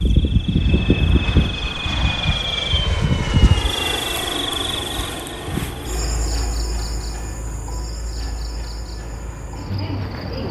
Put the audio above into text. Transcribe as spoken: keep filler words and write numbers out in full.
(no speech)